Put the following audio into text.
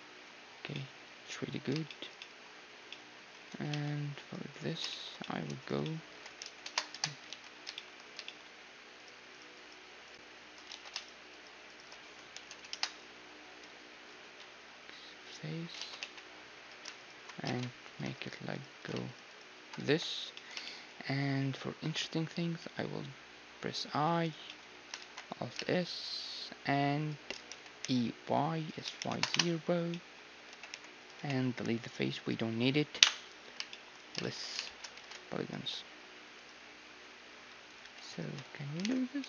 Okay, it's really good. And for this I would go face and make it like go this. And for interesting things I will press I, Alt S and EY SY0 and delete the face, we don't need it. Less polygons. So can we do this?